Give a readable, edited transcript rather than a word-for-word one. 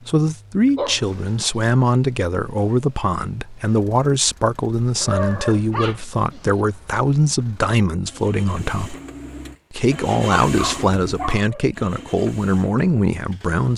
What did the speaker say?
So the 3 children swam on together over the pond, and the waters sparkled in the sun until you would have thought there were thousands of diamonds floating on top. Cake all out as flat as a pancake on a cold winter morning when you have brown